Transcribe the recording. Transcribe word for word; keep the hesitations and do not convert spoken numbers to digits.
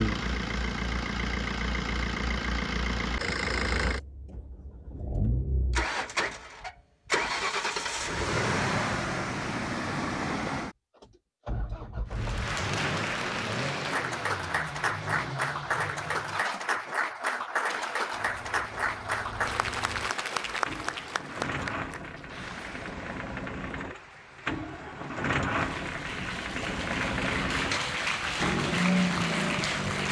(no speech)